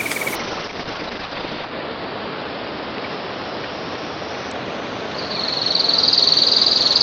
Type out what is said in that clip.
(no speech)